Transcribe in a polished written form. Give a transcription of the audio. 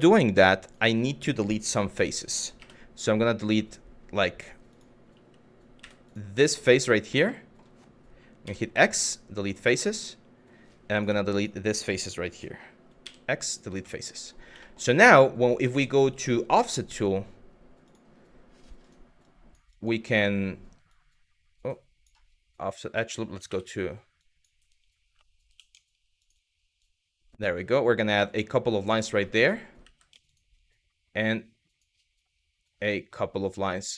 doing that, I need to delete some faces. So I'm gonna delete like this face right here. I'm gonna hit X, delete faces, and I'm gonna delete this faces right here. X, delete faces. So now, if we go to offset tool, we can offset. Actually, let's go to. There we go. We're gonna add a couple of lines right there, and a couple of lines